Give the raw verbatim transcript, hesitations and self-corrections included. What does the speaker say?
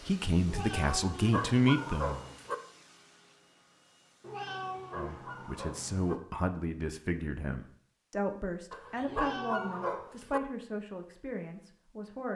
He came to the castle gate to meet them, which had so oddly disfigured him. Outburst. Anna Pavlovna, despite her social experience, was horrified.